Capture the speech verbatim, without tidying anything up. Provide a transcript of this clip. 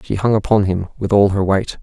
She hung upon him with all her weight.